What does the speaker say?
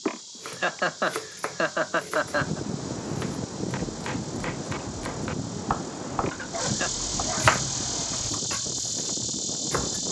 (no speech)